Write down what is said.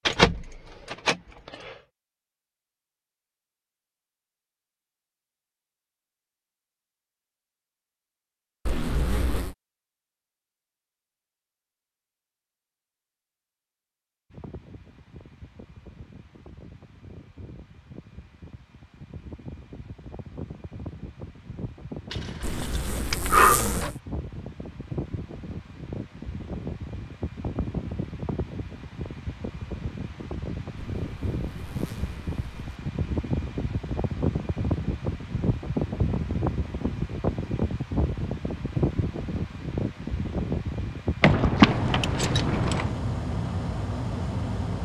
(no speech)